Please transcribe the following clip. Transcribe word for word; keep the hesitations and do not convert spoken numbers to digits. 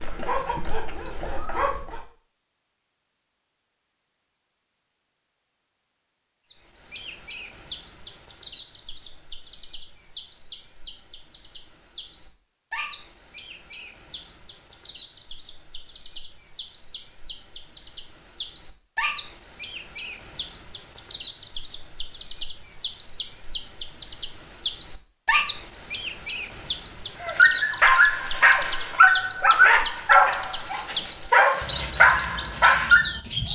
(no speech)